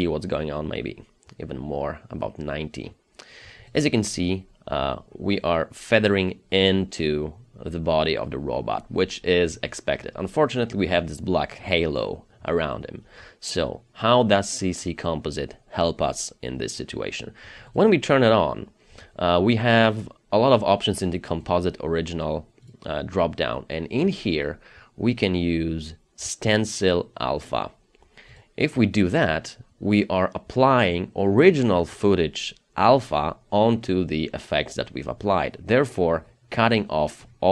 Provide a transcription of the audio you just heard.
what's going on, maybe even more, about 90. As you can see, we are feathering into the body of the robot, which is expected. Unfortunately, we have this black halo around him. So how does CC Composite help us in this situation? When we turn it on, we have a lot of options in the Composite Original drop down, and in here we can use Stencil Alpha. If we do that, we are applying original footage alpha onto the effects that we've applied, therefore cutting off all